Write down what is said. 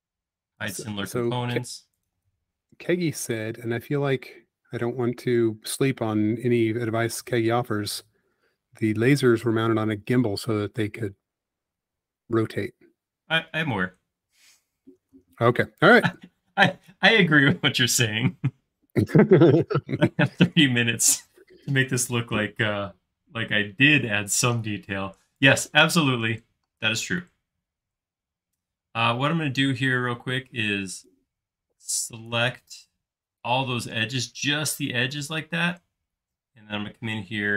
Similar components. Kegi said, and I feel like I don't want to sleep on any advice Kegi offers, the lasers were mounted on a gimbal so that they could rotate. I'm aware. Okay. All right. I agree with what you're saying. I have 30 minutes to make this look like I did add some detail. Yes, absolutely. That is true. What I'm going to do here real quick is select all those edges, just the edges like that. And then I'm going to come in here